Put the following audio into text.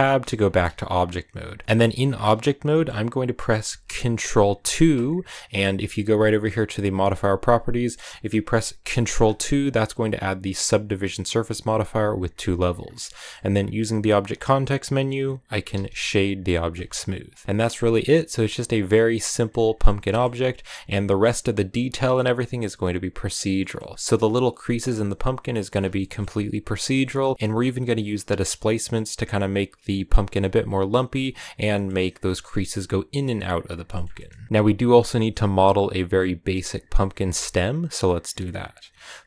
tab to go back to object mode. And then in object mode, I'm going to press Control-2. And if you go right over here to the modifier properties, if you press Control-2, that's going to add the subdivision surface modifier with 2 levels. And then using the object context menu, I can shade the object smooth. And that's really it. So it's just a very simple pumpkin object, and the rest of the detail and everything is going to be procedural. So the little creases in the pumpkin is going to be completely procedural, and we're even going to use the displacements to kind of make the pumpkin a bit more lumpy and make those creases go in and out of the pumpkin. Now we do also need to model a very basic pumpkin stem, so let's do that.